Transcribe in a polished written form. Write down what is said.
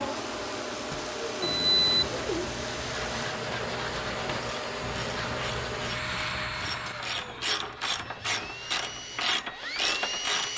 (no speech)